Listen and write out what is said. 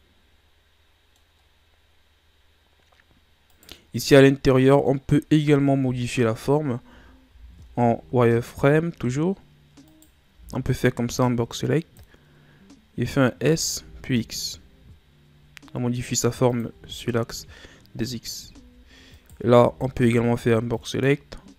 Ici à l'intérieur, on peut également modifier la forme en wireframe toujours. On peut faire comme ça en box select. Il fait un S puis X. On modifie sa forme sur l'axe des X. Et là, on peut également faire un box select.